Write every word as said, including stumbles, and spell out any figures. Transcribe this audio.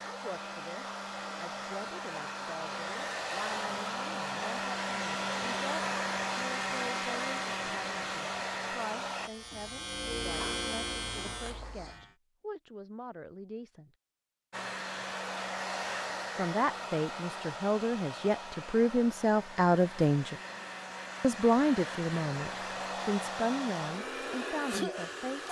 Tuottevi aggiornati della storia, la and Kevin directed for the first sketch, which was moderately decent. From that fate, Mister Helder has yet to prove himself out of danger. He was blinded for the moment, then spun around and found himself face